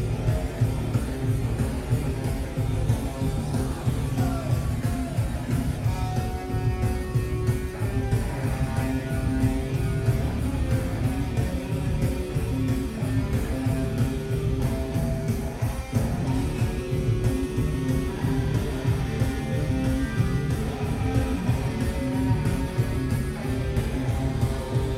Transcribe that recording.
(no speech)